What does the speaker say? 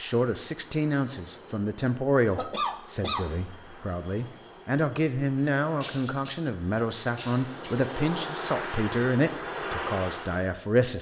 "Short of 16 ounces from the Temporial," said Billy, proudly. "And I'll give him now a concoction of meadow saffron with a pinch of saltpetre in it to cause diaphoresis."